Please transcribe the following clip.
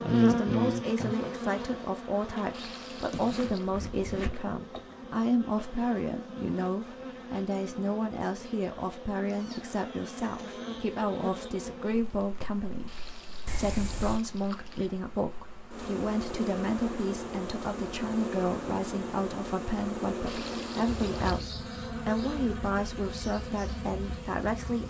He is the most easily excited of all types, but also the most easily calmed. I am of Parian, you know, and there is no one else here of Parian except yourself. Keep out of disagreeable company," said a bronze monk reading a book. He went to the mantelpiece and took up the china girl rising out of a pen wiper. "Everybody else. And what he buys will serve that end directly